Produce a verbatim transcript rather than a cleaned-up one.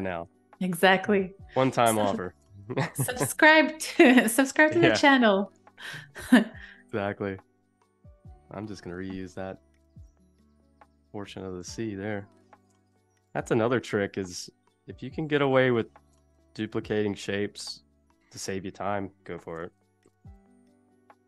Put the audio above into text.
now. Exactly. One time so, offer. subscribe to subscribe to yeah. the channel. Exactly. I'm just gonna reuse that portion of the C there. That's another trick, is if you can get away with duplicating shapes to save you time, go for it.